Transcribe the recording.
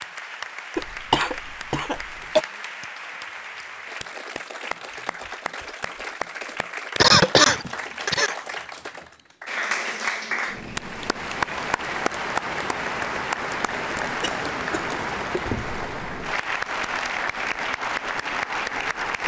(no speech)